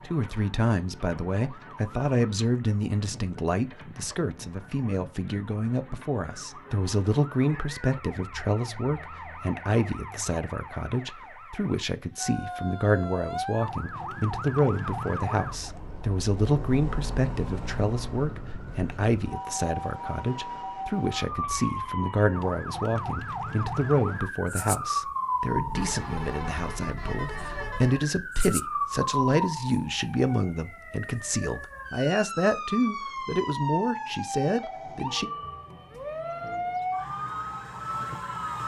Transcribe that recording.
2 or 3 times, by the way, I thought I observed in the indistinct light the skirts of a female figure going up before us. There was a little green perspective of trellis work and ivy at the side of our cottage, through which I could see, from the garden where I was walking, into the road before the house. There was a little green perspective of trellis work and ivy at the side of our cottage, through which I could see, from the garden where I was walking, into the road before the house. There are decent women in the house, I am told, and it is a pity such a light as you should be among them, and concealed. I asked that too, but it was more, she said, than she...